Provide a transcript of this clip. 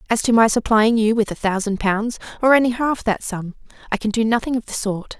As to my supplying you with £1,000, or only half that sum, I can do nothing of the sort.